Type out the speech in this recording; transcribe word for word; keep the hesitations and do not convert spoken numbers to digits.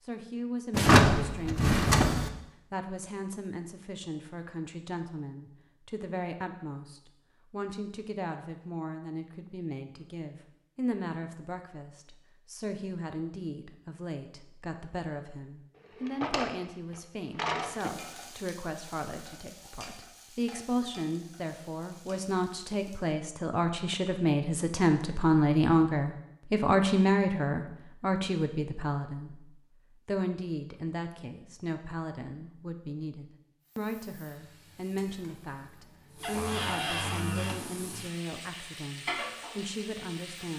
Sir Hugh was a man of strength that was handsome and sufficient for a country gentleman, to the very utmost, wanting to get out of it more than it could be made to give. In the matter of the breakfast, Sir Hugh had indeed, of late, got the better of him, and then poor Auntie was fain herself to request Harlow to take the part. The expulsion, therefore, was not to take place till Archie should have made his attempt upon Lady Ongar. If Archie married her, Archie would be the paladin, though indeed, in that case, no paladin would be needed. Write to her, and mention the fact, only of some little immaterial accident, and she would understand